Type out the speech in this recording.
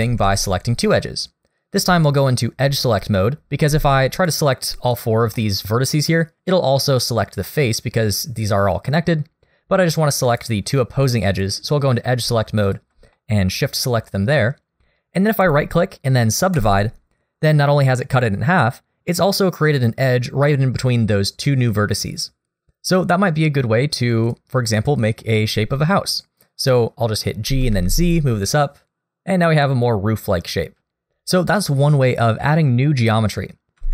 by selecting 2 edges. This time we'll go into edge select mode, because if I try to select all 4 of these vertices here, it'll also select the face because these are all connected, but I just want to select the 2 opposing edges, so I'll go into edge select mode and shift select them there. And then if I right click and then subdivide, then not only has it cut it in half, it's also created an edge right in between those 2 new vertices. So that might be a good way to, for example, make a shape of a house. So I'll just hit G and then Z, move this up, and now we have a more roof-like shape. So that's one way of adding new geometry.